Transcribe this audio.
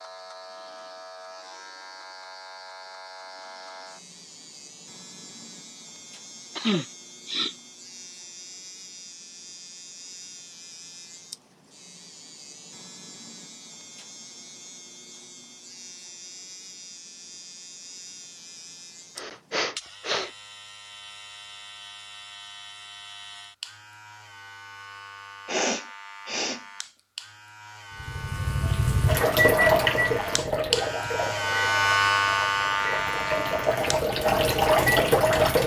(no speech)